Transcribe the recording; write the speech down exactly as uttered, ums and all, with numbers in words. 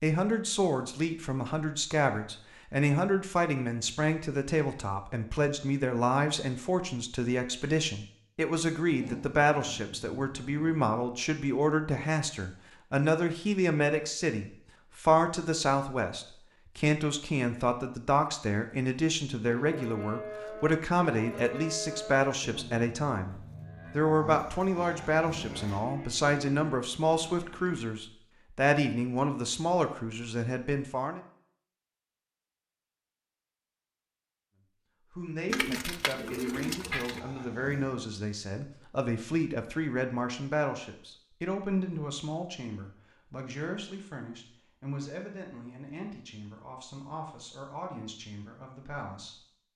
A hundred swords leaped from a hundred scabbards, and a hundred fighting men sprang to the tabletop and pledged me their lives and fortunes to the expedition. It was agreed that the battleships that were to be remodeled should be ordered to Hastur, another Heliometic city, far to the southwest. Cantos Can thought that the docks there, in addition to their regular work, would accommodate at least six battleships at a time. There were about twenty large battleships in all, besides a number of small swift cruisers. That evening, one of the smaller cruisers that had been far, whom they had picked up in a range of hills under the very nose, as they said, of a fleet of three red Martian battleships. It opened into a small chamber, luxuriously furnished, and was evidently an antechamber off some office or audience chamber of the palace.